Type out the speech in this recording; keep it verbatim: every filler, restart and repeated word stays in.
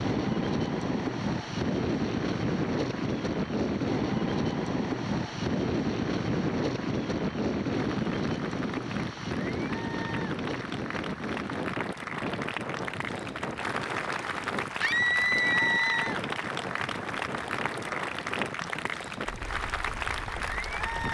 (no speech)